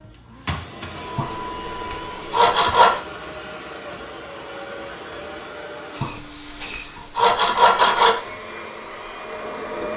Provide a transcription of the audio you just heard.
(no speech)